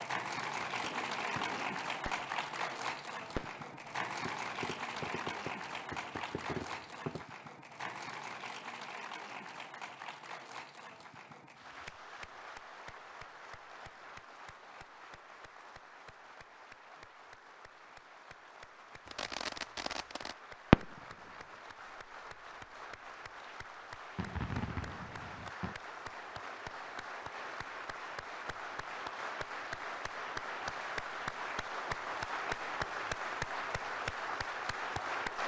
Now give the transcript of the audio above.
(no speech)